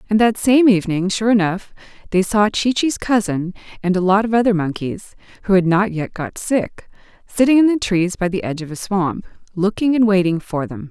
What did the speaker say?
And that same evening, sure enough, they saw Chi-Chi's cousin and a lot of other monkeys, who had not yet got sick, sitting in the trees by the edge of a swamp, looking and waiting for them.